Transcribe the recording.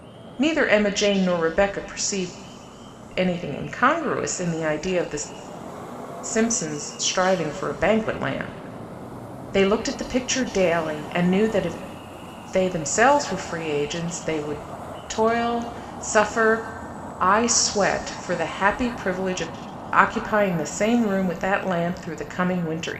Neither Emma Jane nor Rebecca perceived anything incongruous in the idea of the Simpsons striving for a banquet lamp. They looked at the picture daily, and knew that if they themselves were free agents, they would toil, suffer, sweat for the happy privilege of occupying the same room with that lamp through the coming winter